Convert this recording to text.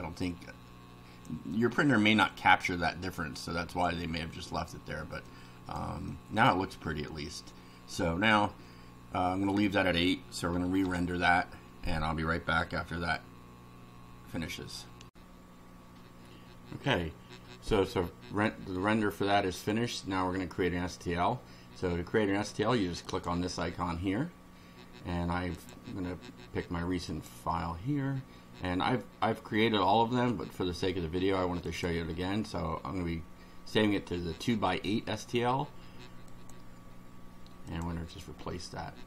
I don't think your printer may not capture that difference, so that's why they may have just left it there, but now it looks pretty at least. So now I'm going to leave that at 8, so we're going to re-render that, and I'll be right back after that finishes. Okay, so the render for that is finished. Now we're going to create an STL. So to create an STL, you just click on this icon here, and I'm going to pick my recent file here, and I've created all of them, but for the sake of the video I wanted to show you it again, so I'm going to be saving it to the 2x8 STL, and I'm going to just replace that.